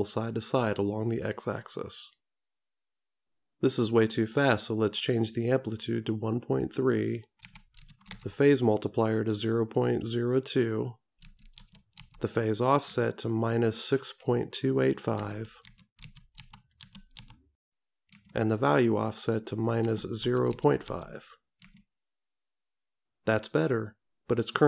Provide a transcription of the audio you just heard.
side to side along the x-axis. This is way too fast, so let's change the amplitude to 1.3, the phase multiplier to 0.02, the phase offset to -6.285, and the value offset to -0.5. That's better, but it's currently